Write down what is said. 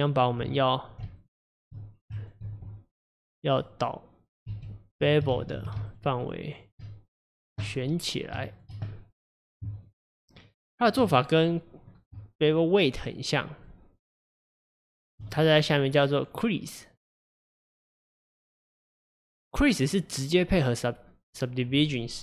样把我们要导 Bevel 的范围选起来。它的做法跟 Bevel Weight 很像，它在下面叫做 Crease。Crease 是直接配合 Subdivisions